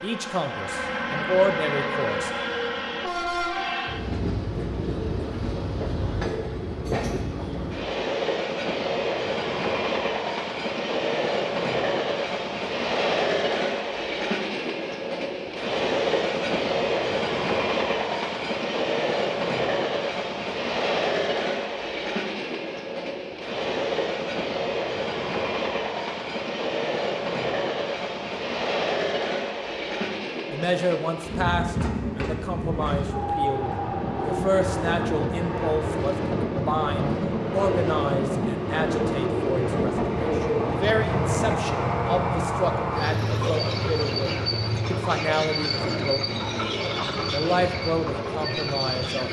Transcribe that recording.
Each Congress, an ordinary course. Measure once passed and the compromise repealed, the first natural impulse was to combine, organize, and agitate for its restoration. The very inception of the struggle had a broken finality was broken. The lifeblood of compromise